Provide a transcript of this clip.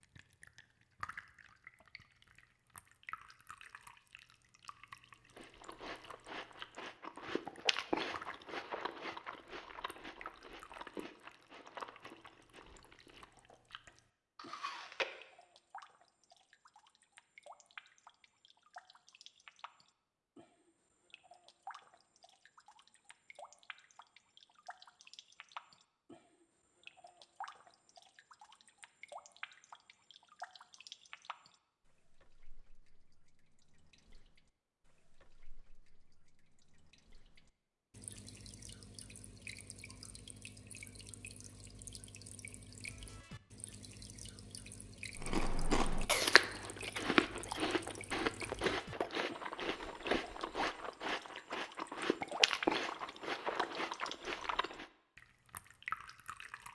(no speech)